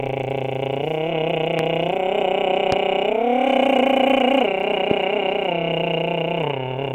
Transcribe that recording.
(no speech)